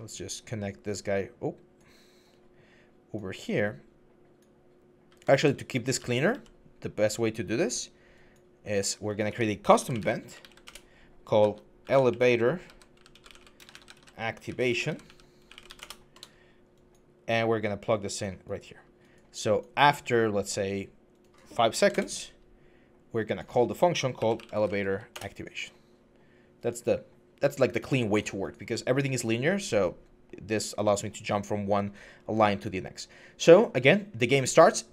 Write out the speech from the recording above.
Let's just connect this guy over here. Actually, to keep this cleaner, the best way to do this is we're going to create a custom event called elevator activation. And we're going to plug this in right here. So after, let's say, 5 seconds, we're going to call the function called elevator activation. That's like the clean way to work, because everything is linear. So this allows me to jump from one line to the next. So again, the game starts.